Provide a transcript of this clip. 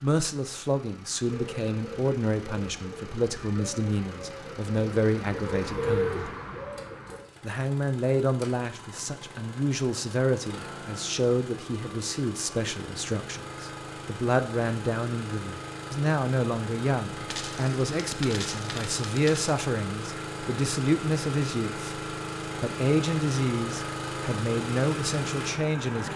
Merciless flogging soon became an ordinary punishment for political misdemeanors of no very aggravated kind. The hangman laid on the lash with such unusual severity as showed that he had received special instructions. The blood ran down in rivers. He was now no longer young, and was expiating by severe sufferings the dissoluteness of his youth. But age and disease had made no essential change in his